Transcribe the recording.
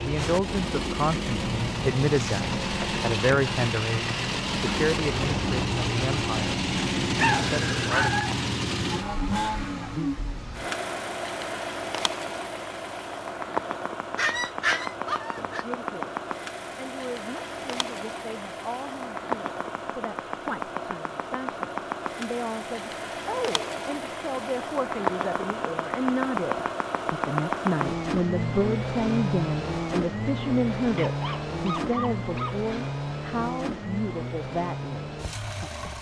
The indulgence of Constantine admitted that, at a very tender age, to share the administration of the empire, instead of part their forefingers up in the air and nodded. But the next night, when the bird sang again and the fisherman heard it, he said as before, how beautiful that is.